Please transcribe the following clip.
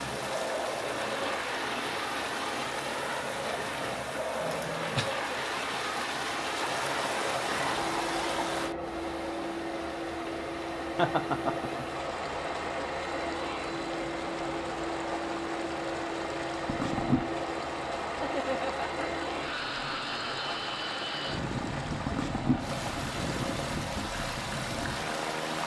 (no speech)